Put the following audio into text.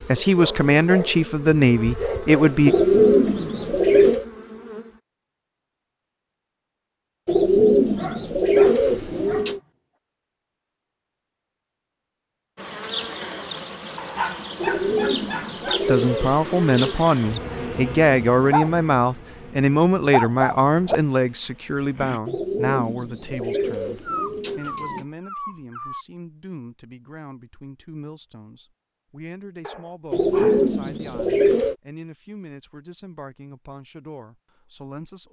As he was Commander-in-Chief of the Navy, it would be dozen powerful men upon me, a gag already in my mouth, and a moment later my arms and legs securely bound. Now were the tables turned, and it was the men of Helium who seemed doomed to be ground between two millstones. We entered a small boat beside the island, and in a few minutes were disembarking upon Chador. Solensis